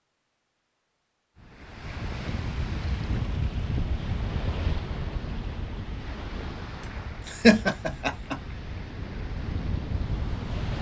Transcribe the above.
(no speech)